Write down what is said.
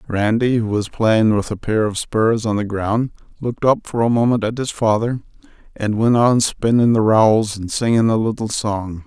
Randy, who was playing with a pair of spurs on the ground, looked up for a moment at his father and went on spinning the rowels and singing a little song.